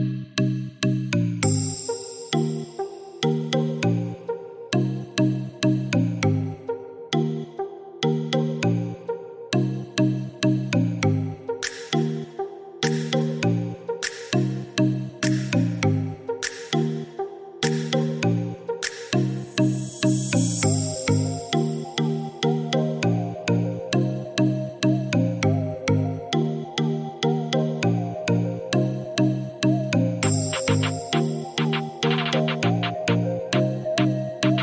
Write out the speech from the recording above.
(no speech)